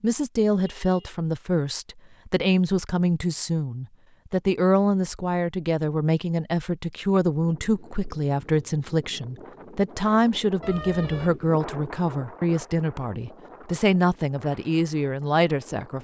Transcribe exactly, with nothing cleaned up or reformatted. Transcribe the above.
Missus Dale had felt from the first that Eames was coming too soon, that the Earl and the Squire together were making an effort to cure the wound too quickly after its infliction, that time should have been given to her girl to recover for his dinner party, to say nothing of that easier and lighter sacrifice